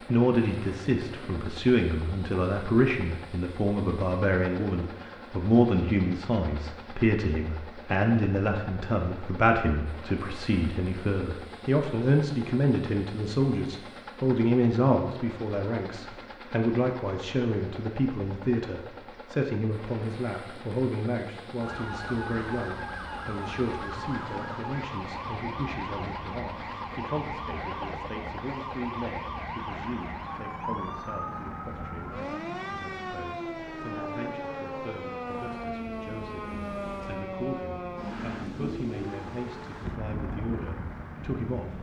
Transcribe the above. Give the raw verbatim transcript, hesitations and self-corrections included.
Nor did he desist from pursuing them until an apparition in the form of a barbarian woman of more than human size appeared to him, and in the Latin tongue forbade him to proceed any further. He often earnestly commended him to the soldiers, holding him in his arms before their ranks, and would likewise show him to the people in the theatre, setting him upon his lap, or holding him out whilst he was still very young, and was sure to receive their acclamations and his wishes on his behalf. He confiscated the estates of all freed men who presumed to take prominent sides in equestrian and had ventured to affirm Augustus was Joseph, and recalled him, and because he made no haste to comply with the order, took him off